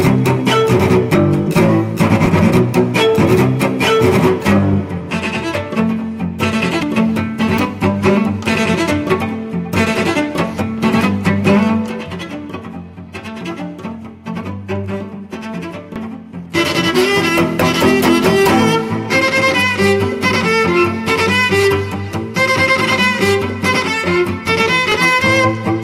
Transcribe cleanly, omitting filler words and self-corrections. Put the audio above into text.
(no speech)